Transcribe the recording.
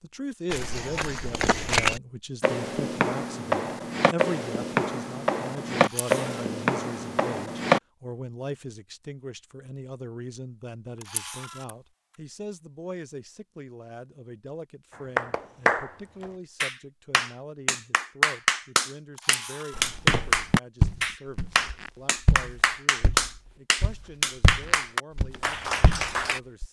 The truth is that every death is violent, which is the effect of accident. Every death which is not gradually brought on by the miseries of age, or when life is extinguished for any other reason than that it is burnt out. He says the boy is a sickly lad of a delicate frame, and particularly subject to a malady in his throat, which renders him very unfit for his Majesty's service. Blackfriars 3. A question was very warmly asked whether